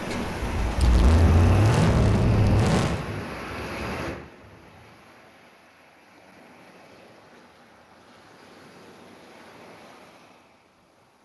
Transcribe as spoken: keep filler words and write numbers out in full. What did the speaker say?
(no speech)